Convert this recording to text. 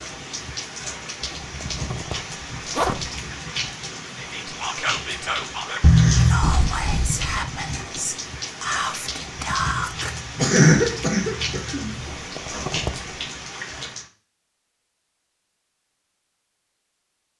always happens after dark.